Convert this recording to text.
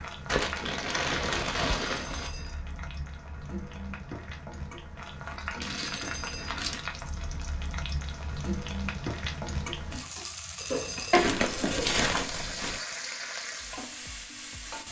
(no speech)